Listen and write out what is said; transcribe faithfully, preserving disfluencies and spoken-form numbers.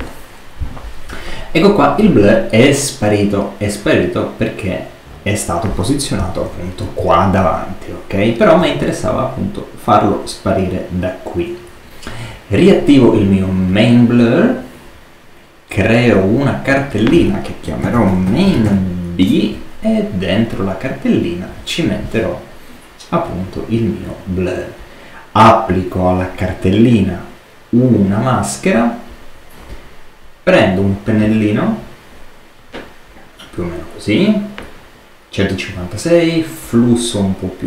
Ecco qua, il blur è sparito, è sparito perché è stato posizionato appunto qua davanti, ok? Però mi interessava appunto farlo sparire da qui. Riattivo il mio main blur, creo una cartellina che chiamerò main B e dentro la cartellina ci metterò appunto il mio blur. Applico alla cartellina una maschera, prendo un pennellino più o meno così, centocinquantasei, flusso un po' più